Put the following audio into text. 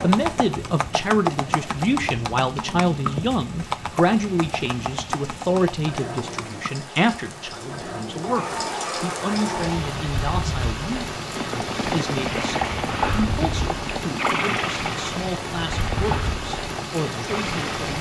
The method of charitable distribution while the child is young gradually changes to authoritative distribution after the child becomes a worker. The untrained and indocile youth is made to say compulsory to purchase a small class of workers, or a tradesman